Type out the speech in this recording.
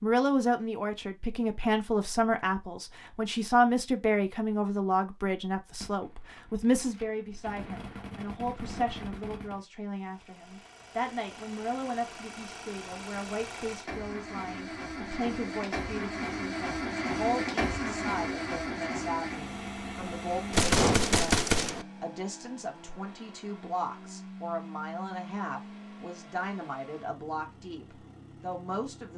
Marilla was out in the orchard picking a panful of summer apples when she saw Mr. Barry coming over the log bridge and up the slope, with Mrs. Barry beside him, and a whole procession of little girls trailing after him. That night, when Marilla went up to the east gable, where a white-faced girl was lying, a plaintive voice greeted her from the whole east side of Riverhead Avenue, from the Golden Gate, a distance of 22 blocks, or 1.5 miles, was dynamited a block deep, though most of the